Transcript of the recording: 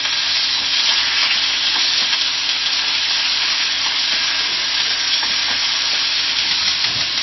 (no speech)